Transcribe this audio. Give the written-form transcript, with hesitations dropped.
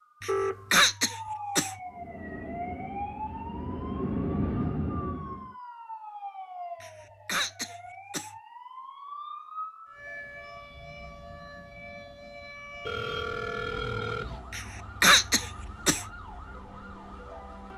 (no speech)